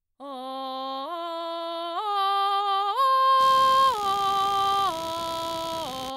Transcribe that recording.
(no speech)